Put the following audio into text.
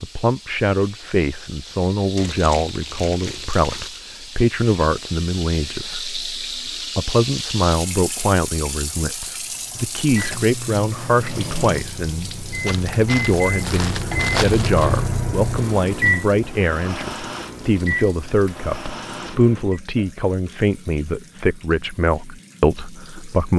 The plump-shadowed face and sullen oval jowl recalled a prelate, patron of arts in the Middle Ages. A pleasant smile broke quietly over his lips. The key scraped round harshly twice, and when the heavy door had been set ajar, welcome light and bright air entered, to even fill the third cup, spoonful of tea coloring faintly the thick, rich milk. Buck